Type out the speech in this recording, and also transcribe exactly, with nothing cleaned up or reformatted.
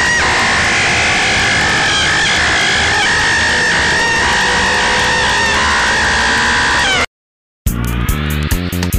(no speech)